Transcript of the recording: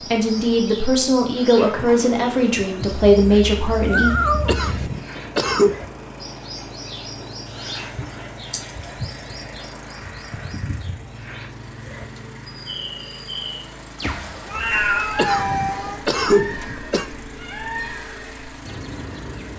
And indeed, the personal ego occurs in every dream to play the major part in it.